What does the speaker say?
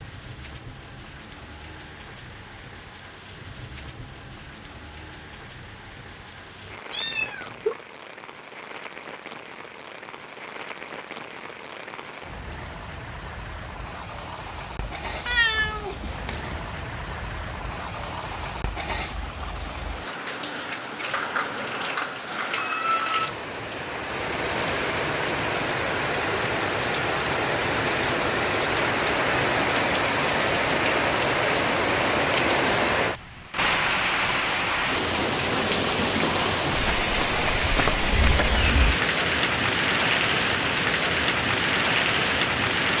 (no speech)